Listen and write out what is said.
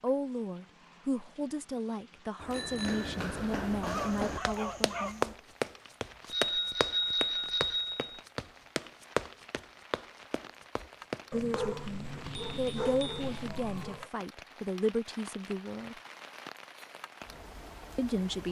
O Lord, who holdest alike the hearts of nations and of men in thy powerful hand. Others repent, that go forth again to fight for the liberties of the world. Religion should be